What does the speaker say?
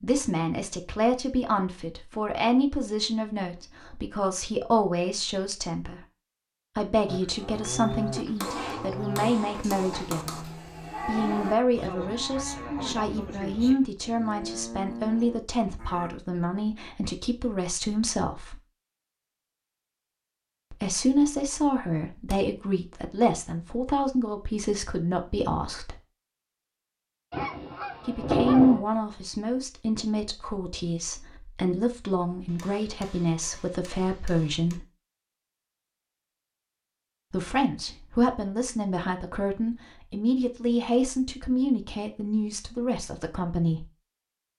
This man is declared to be unfit for any position of note because he always shows temper. I beg you to get us something to eat, that we may make merry together." Being very avaricious, Scheih Ibrahim determined to spend only the 10th part of the money and to keep the rest to himself. As soon as they saw her, they agreed that less than 4,000 gold pieces could not be asked. He became one of his most intimate courtiers and lived long in great happiness with the fair Persian. The French, who had been listening behind the curtain, immediately hastened to communicate the news to the rest of the company.